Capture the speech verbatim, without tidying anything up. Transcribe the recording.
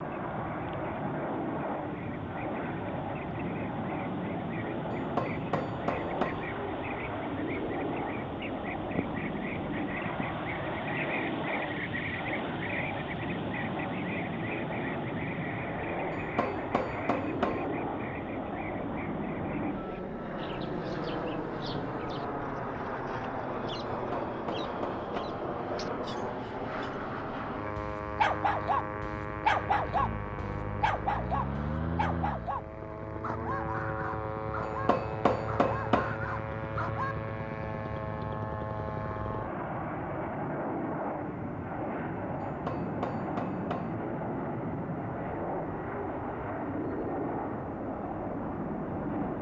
(no speech)